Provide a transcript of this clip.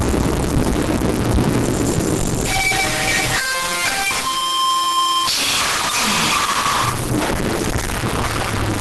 (no speech)